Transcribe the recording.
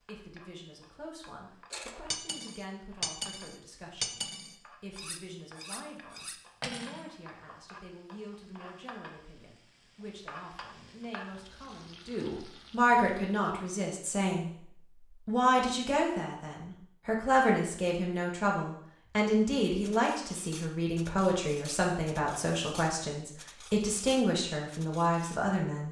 If the division is a close one, the question is again put off for further discussion. If the division is a wide one, the minority are asked if they will yield to the more general opinion, which they often, nay, most commonly do. Margaret could not resist saying, "Why did you go there, then?" Her cleverness gave him no trouble, and indeed he liked to see her reading poetry or something about social questions. It distinguished her from the wives of other men.